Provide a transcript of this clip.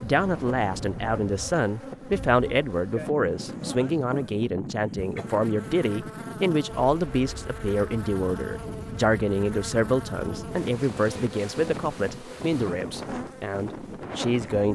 Down at last and out in the sun, we found Edward before us, swinging on a gate and chanting a farmyard ditty in which all the beasts appear in due order, jargoning into several tongues, and every verse begins with a couplet, Mindurebs, and "She's going